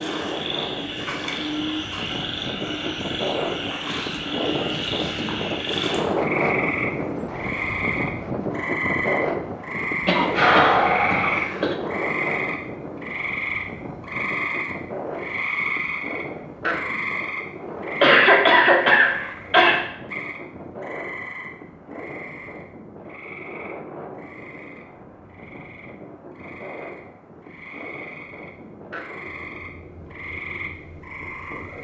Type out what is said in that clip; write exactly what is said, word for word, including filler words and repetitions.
(no speech)